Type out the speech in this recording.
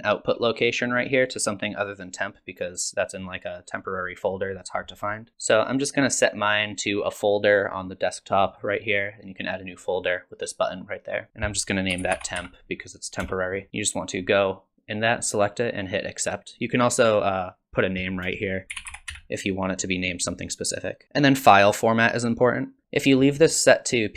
output location right here to something other than temp, because that's in like a temporary folder that's hard to find. So I'm just going to set mine to a folder on the desktop right here, and you can add a new folder with this button right there. And I'm just going to name that temp because it's temporary. You just want to go in that, select it, and hit accept. You can also put a name right here if you want it to be named something specific. And then file format is important. If you leave this set to